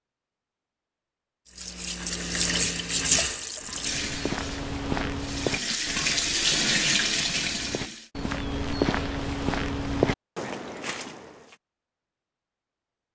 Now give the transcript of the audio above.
(no speech)